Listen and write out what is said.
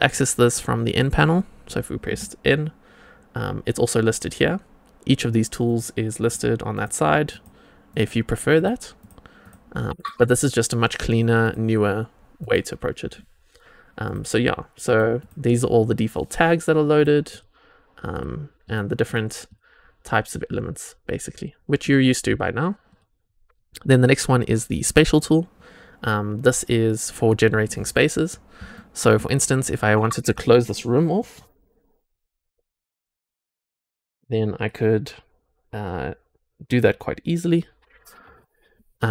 access this from the in panel. So if we press in, it's also listed here. Each of these tools is listed on that side if you prefer that. But this is just a much cleaner, newer way to approach it. So yeah, so these are all the default tags that are loaded, and the different types of elements, basically, which you're used to by now. Then the next one is the spatial tool. This is for generating spaces. So for instance, if I wanted to close this room off, then I could do that quite easily.